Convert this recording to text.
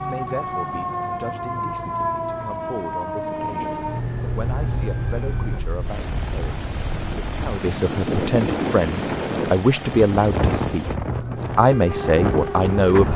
may therefore be judged indecent in me to come forward on this occasion, but when I see a fellow creature about to perish, the cowardice of her pretended friends, I wish to be allowed to speak. I may say what I know of